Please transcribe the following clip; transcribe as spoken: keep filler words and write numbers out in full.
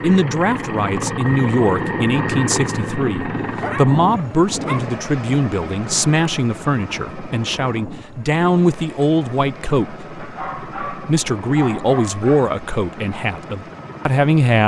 In the draft riots in New York in eighteen sixty-three, the mob burst into the Tribune building, smashing the furniture and shouting, "Down with the old white coat." Mister Greeley always wore a coat and hat, of not having had